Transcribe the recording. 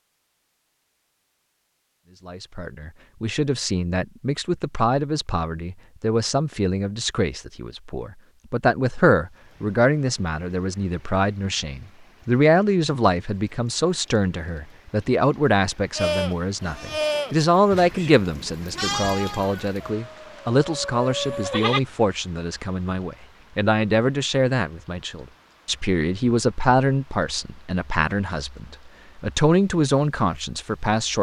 His life's partner, we should have seen that, mixed with the pride of his poverty, there was some feeling of disgrace that he was poor, but that with her, regarding this matter, there was neither pride nor shame. The realities of life had become so stern to her that the outward aspects of them were as nothing. "It is all that I can give them," said Mr. Crawley apologetically. "A little scholarship is the only fortune that has come in my way, and I endeavored to share that with my children." In this period he was a pattern parson and a pattern husband, atoning to his own conscience for past shortcomings